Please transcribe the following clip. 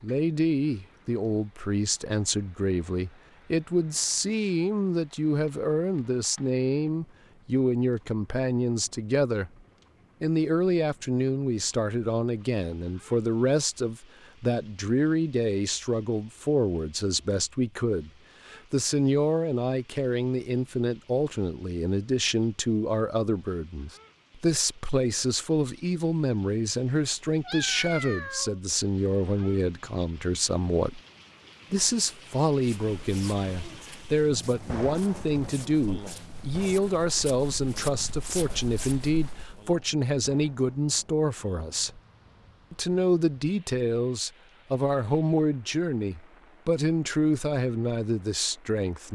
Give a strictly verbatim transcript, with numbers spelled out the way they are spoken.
"Lady," the old priest answered gravely, "it would seem that you have earned this name, you and your companions together." In the early afternoon we started on again, and for the rest of that dreary day struggled forwards as best we could, the Signor and I carrying the Infinite alternately in addition to our other burdens. "This place is full of evil memories, and her strength is shattered," said the Signor when we had calmed her somewhat. "This is folly," broke in Maya. "There is but one thing to do. Yield ourselves and trust to fortune, if indeed fortune has any good in store for us. To know the details of our homeward journey. But in truth I have neither the strength